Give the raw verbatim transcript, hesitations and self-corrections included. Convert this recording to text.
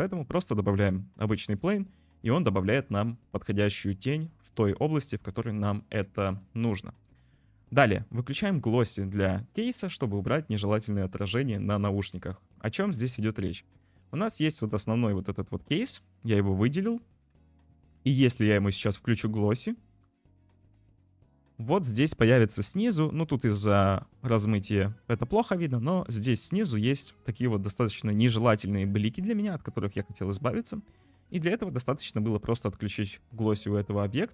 Поэтому просто добавляем обычный plane, и он добавляет нам подходящую тень в той области, в которой нам это нужно. Далее, выключаем Glossy для кейса, чтобы убрать нежелательные отражения на наушниках. О чем здесь идет речь? У нас есть вот основной вот этот вот кейс, я его выделил. И если я ему сейчас включу Glossy, вот здесь появится снизу, ну тут из-за размытия это плохо видно, но здесь снизу есть такие вот достаточно нежелательные блики для меня, от которых я хотел избавиться. И для этого достаточно было просто отключить Glossy у этого объекта,